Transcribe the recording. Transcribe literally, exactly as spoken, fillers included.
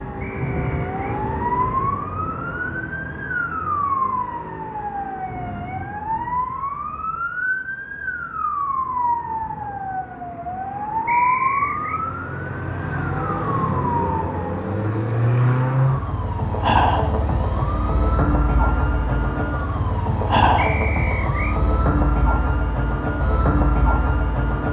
(no speech)